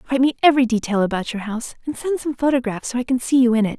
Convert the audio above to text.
Write me every detail about your house and send some photographs so I can see you in it.